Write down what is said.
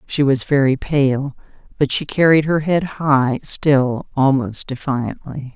She was very pale, but she carried her head high, still almost defiantly.